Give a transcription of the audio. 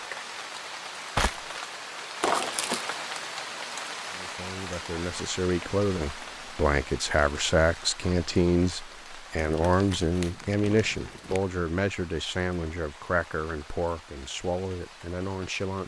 Got their necessary clothing, blankets, haversacks, canteens, and arms and ammunition. Bulger measured a sandwich of cracker and pork and swallowed it in an nonchalant